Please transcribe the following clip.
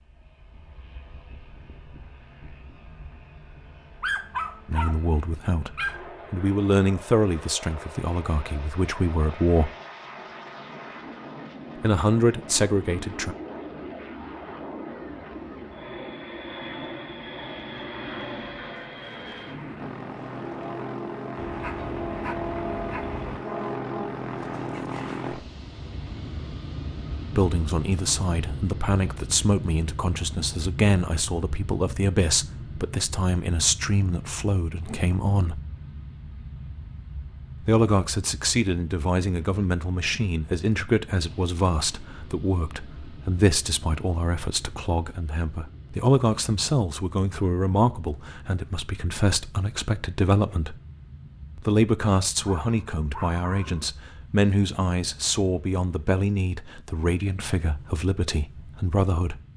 Now in the world without, and we were learning thoroughly the strength of the oligarchy with which we were at war. In 100 segregated tribes. Buildings on either side, and the panic that smote me into consciousness as again I saw the people of the abyss, but this time in a stream that flowed and came on. The oligarchs had succeeded in devising a governmental machine as intricate as it was vast, that worked, and this despite all our efforts to clog and hamper. The oligarchs themselves were going through a remarkable, and it must be confessed, unexpected development. The labour castes were honeycombed by our agents, men whose eyes saw beyond the belly need the radiant figure of liberty and brotherhood.